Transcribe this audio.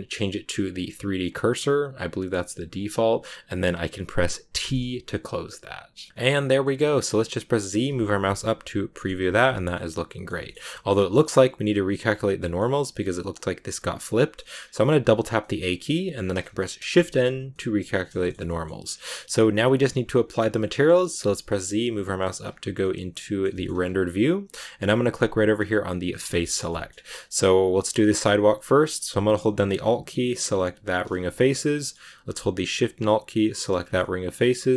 change it to the 3D cursor. I believe that's the default. And then I can press T to close that. And there we go. So let's just press Z, move our mouse up to preview that, and that is looking great. Although it looks like we need to recalculate the normals because it looks like this got flipped. So I'm going to double tap the A key, and then I can press Shift N to recalculate the normals. So now we just need to apply the materials. So let's press Z, move our mouse up to go into the rendered view. And I'm going to click right over here on the face select. So let's do the sidewalk first. So I'm going to hold down the Alt key, select that ring of faces. Let's hold the Shift and Alt key, select that ring of faces.